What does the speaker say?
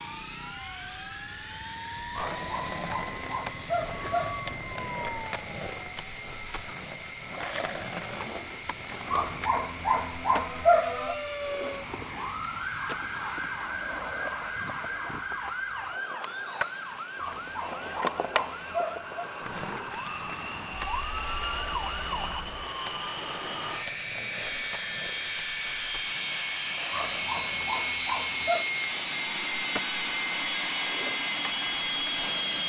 (no speech)